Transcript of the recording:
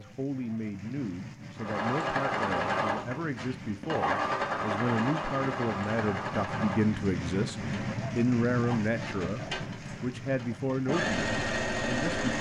wholly made new, so that no particle will ever exist before, as when a new particle of matter doth begin to exist, in rerum natura, which had before no being, and this